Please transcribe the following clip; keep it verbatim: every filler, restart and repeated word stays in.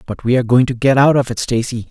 But we are going to get out of it, Stacy.